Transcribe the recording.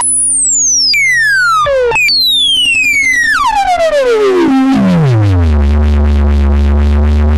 (no speech)